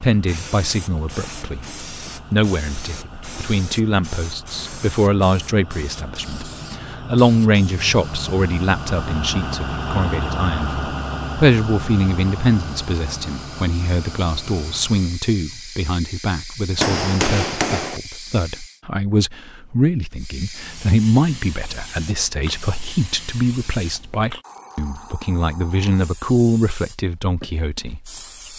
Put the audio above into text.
pended by signal abruptly, nowhere in particular, between two lampposts before a large drapery establishment, a long range of shops already lapped up in sheets of corrugated iron. A pleasurable feeling of independence possessed him when he heard the glass doors swing to behind his back with a sort of imperfect baffled thud. I was really thinking that it might be better at this stage for heat to be replaced by looking like the vision of a cool, reflective Don Quixote.